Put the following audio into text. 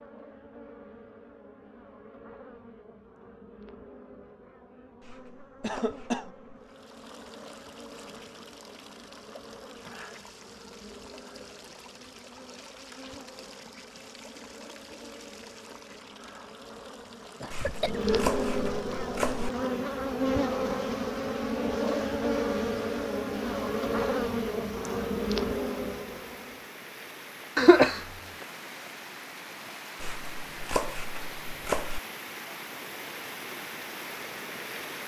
(no speech)